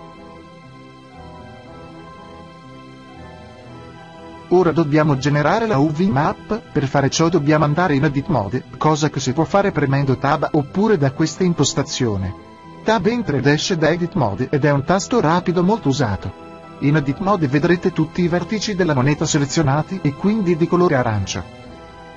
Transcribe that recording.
Ora dobbiamo generare la UV Map, per fare ciò dobbiamo andare in Edit Mode, cosa che si può fare premendo Tab oppure da questa impostazione. Tab entra ed esce da Edit Mode ed è un tasto rapido molto usato. In Edit Mode vedrete tutti i vertici della moneta selezionati e quindi di colore arancio.